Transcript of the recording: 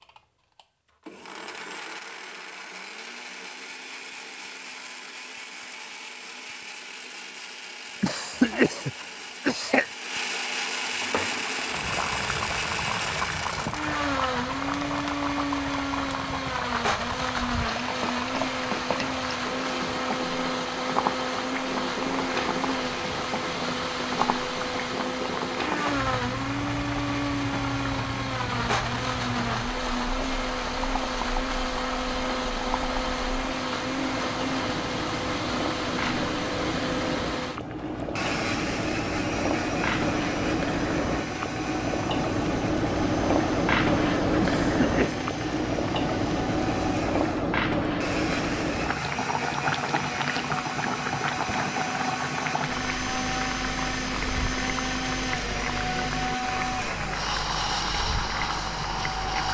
(no speech)